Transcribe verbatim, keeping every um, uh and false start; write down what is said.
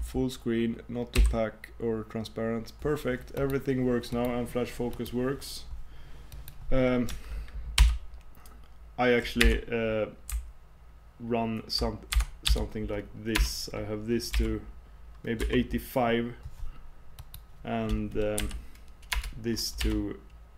full screen, not opaque or transparent. Perfect, everything works now, and flash focus works. Um, I actually uh, run some something like this. I have this to maybe eighty-five and um, this to